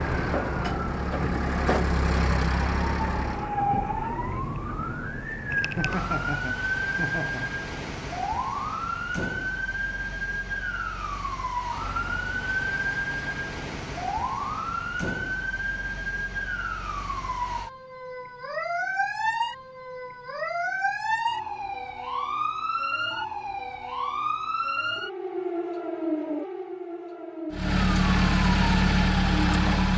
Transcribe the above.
(no speech)